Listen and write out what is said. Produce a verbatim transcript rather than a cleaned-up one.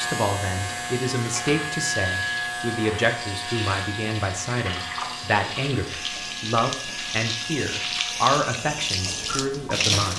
First of all, then, it is a mistake to say, with the objectors whom I began by citing, that anger, love, and fear are affections purely of the mind.